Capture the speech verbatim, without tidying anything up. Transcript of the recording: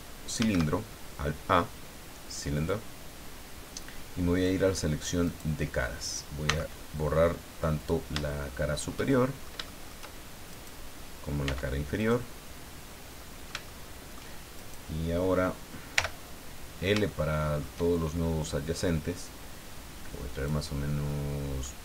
cilindro, al A, cylinder, y me voy a ir a la selección de caras. Voy a borrar tanto la cara superior como la cara inferior, y ahora L para todos los nodos adyacentes. Voy a traer más o menos